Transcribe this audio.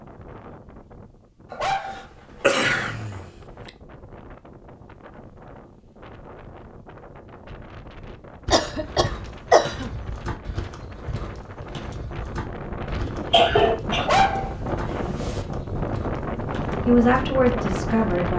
He was afterwards discovered by